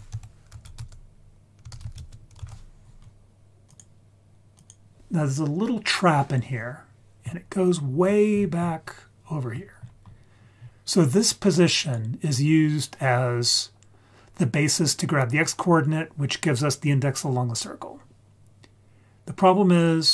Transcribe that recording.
Now there's a little trap in here, and it goes way back over here. So this position is used as the basis to grab the x-coordinate, which gives us the index along the circle. The problem is